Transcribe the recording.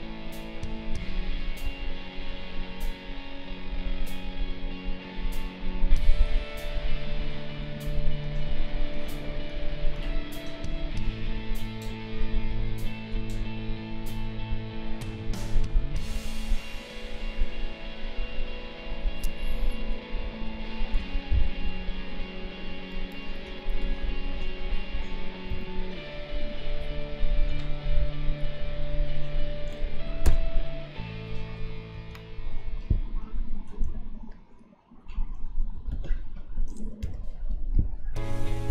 (no speech)